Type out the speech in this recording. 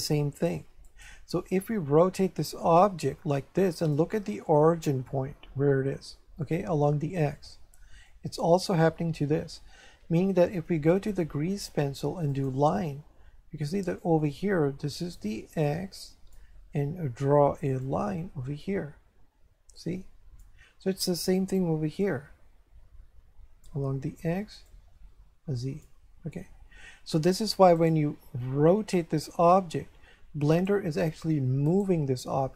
same thing. So if we rotate this object like this and look at the origin point where it is, okay, along the X, it's also happening to this, meaning that if we go to the grease pencil and do line, you can see that over here, this is the X, and draw a line over here. See? So it's the same thing over here, along the X, a Z. Okay. So this is why when you rotate this object, Blender is actually moving this object.